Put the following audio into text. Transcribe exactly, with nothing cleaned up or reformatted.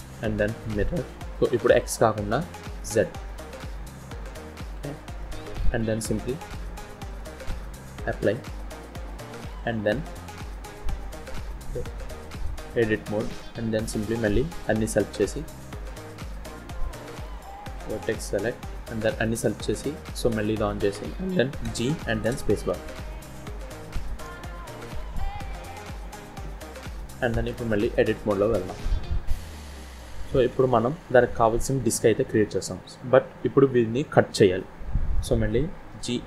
and then middle. So ఇప్పుడు x కాకుండా z, okay? And then simply apply and then okay, edit mode and then simply మళ్ళీ అన్ని select చేసి vertex select and then అన్ని select చేసి so మళ్ళీ ఇది ఆన్ చేసి and then G and then space bar and then ఇప్పుడు మళ్ళీ ఎడిట్ మోడ్లో వెళ్దాం. సో ఇప్పుడు మనం దానికి కావాల్సిన డిస్క్ అయితే క్రియేట్ చేస్తాం, బట్ ఇప్పుడు వీటిని కట్ చేయాలి. సో మళ్ళీ జీ